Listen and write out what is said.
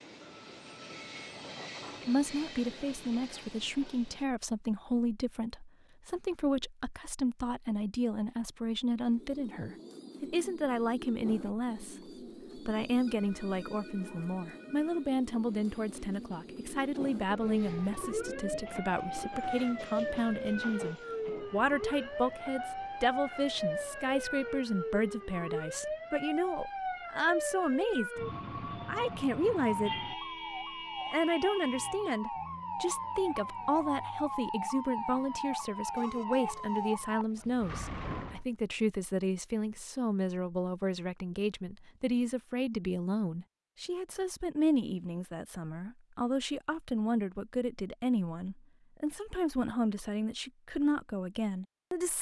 Must not be to face the next with a shrinking terror of something wholly different, something for which accustomed thought and ideal and aspiration had unfitted her. It isn't that I like him any the less, but I am getting to like orphans the more. My little band tumbled in towards 10 o'clock, excitedly babbling a mess of statistics about reciprocating compound engines and watertight bulkheads, devilfish and skyscrapers and birds of paradise. But you know, I'm so amazed. I can't realize it. And I don't understand. Just think of all that healthy, exuberant volunteer service going to waste under the asylum's nose. I think the truth is that he's feeling so miserable over his wrecked engagement that he is afraid to be alone. She had so spent many evenings that summer, although she often wondered what good it did anyone, and sometimes went home deciding that she could not go again. The